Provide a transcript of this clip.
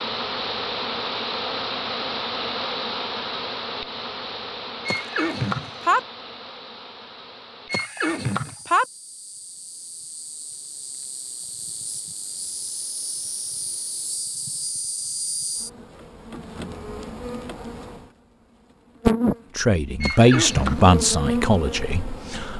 Pop. Pop. Trading based on bad psychology